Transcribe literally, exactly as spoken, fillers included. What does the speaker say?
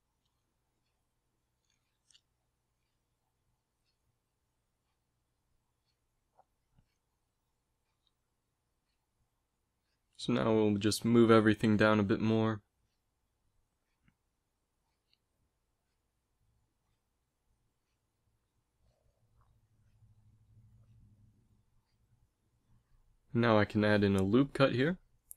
So now we'll just move everything down a bit more. Now I can add in a loop cut here.